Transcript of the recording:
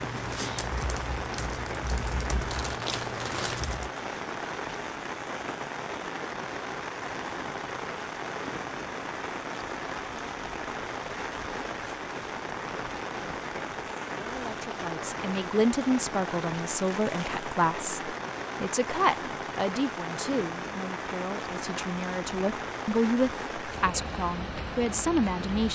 Electric lights, and they glinted and sparkled on the silver and cut glass. "It's a cut, a deep one, too," murmured Carol, as he drew nearer to look. "Go you with?" asked Tom, who had some imagination.